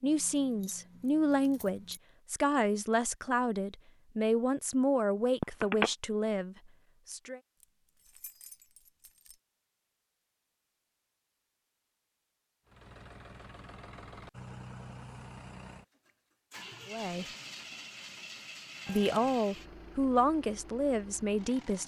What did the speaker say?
New scenes, new language, skies less clouded, may once more wake the wish to live. Way. The all who longest lives may deepest